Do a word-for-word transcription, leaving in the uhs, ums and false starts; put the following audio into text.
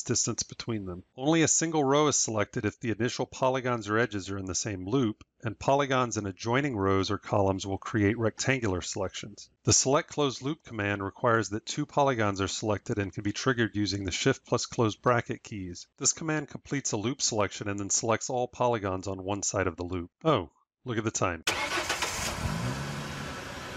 distance between them. Only a single row is selected if the initial polygons or edges are in the same loop, and polygons in adjoining rows or columns will create rectangular selections. The select closed loop command requires that two polygons are selected and can be triggered using the shift plus closed bracket keys. This command completes a loop selection and then selects all polygons on one side of the loop. Oh, look at the time.